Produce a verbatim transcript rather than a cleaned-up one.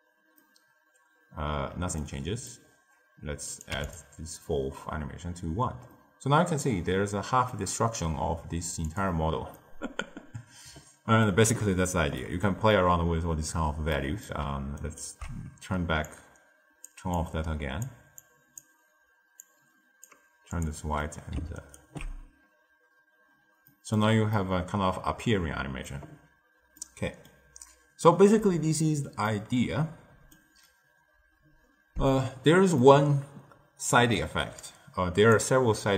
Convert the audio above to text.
uh, nothing changes. Let's add this fourth animation to one. So now you can see there's a half destruction of this entire model. And basically that's the idea. You can play around with all these kind of values. Um, let's turn back, turn off that again. Turn this white and uh, so now you have a kind of appearing animation. Okay, so basically this is the idea. Uh, there is one side effect. Uh, there are several side